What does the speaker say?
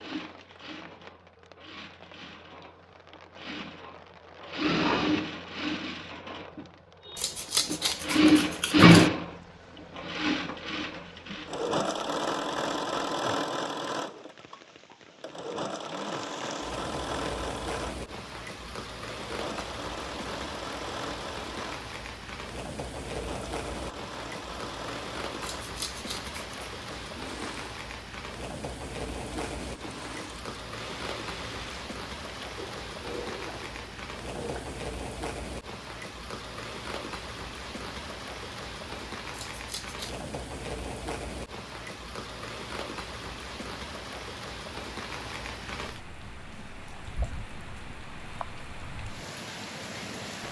(no speech)